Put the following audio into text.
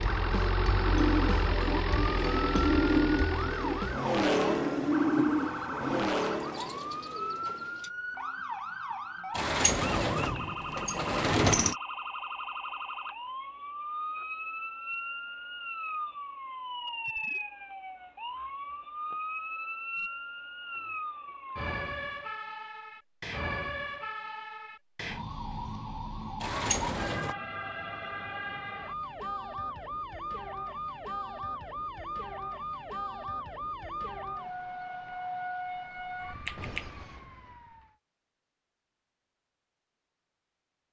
(no speech)